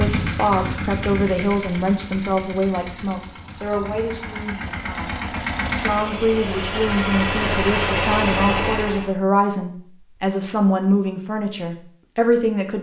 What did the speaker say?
Mist and fogs crept over the hills and wrenched themselves away like smoke. There were whitish gleams in the sky. A strong breeze which blew in from the sea produced a sound in all quarters of the horizon, as of some one moving furniture. Everything that could